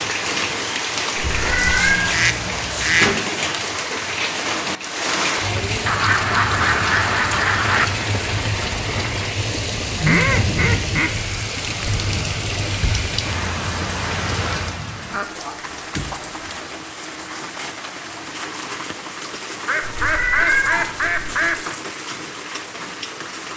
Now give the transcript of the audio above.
(no speech)